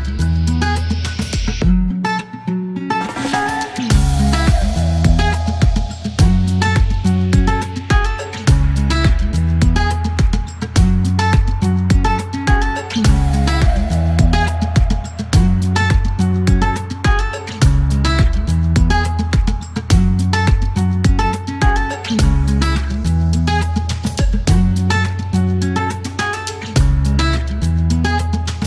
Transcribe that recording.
(no speech)